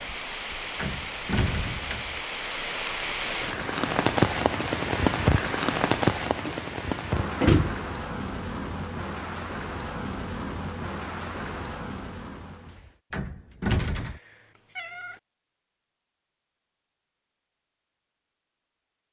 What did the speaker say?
(no speech)